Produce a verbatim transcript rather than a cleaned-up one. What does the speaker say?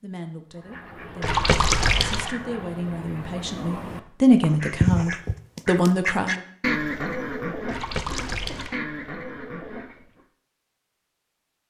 The man looked at it, then he stood there waiting rather impatiently, then again at the card, the wonder card.